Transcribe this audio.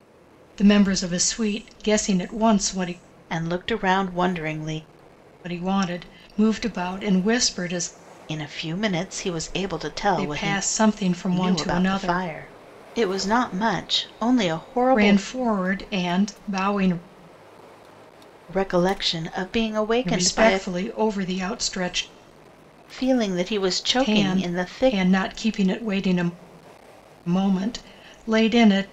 The members of his suite, guessing at once what he looked around wonderingly what he wanted, moved about and whispered as in a few minutes he was able to tell they passed something from one to another. The fire. It was not much, only a horrible ran forward and, bowing recollection of being awakened respectfully over the outstretched feeling that he was choking hand, in the thick and not keeping it waiting a moment, laid in it